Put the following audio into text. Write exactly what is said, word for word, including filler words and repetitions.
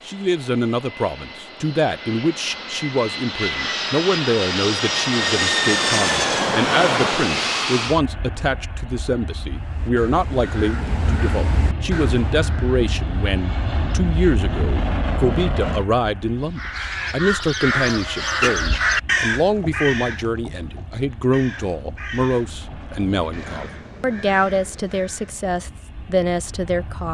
She lives in another province to that in which she was imprisoned. No one there knows that she is an escaped convict, and as the prince was once attached to this embassy, we are not likely to divulge. She was in desperation when, two years ago, Kobita arrived in London. I missed her companionship very much, and long before my journey ended, I had grown dull, morose, and melancholy. More doubt as to their success than as to their cause.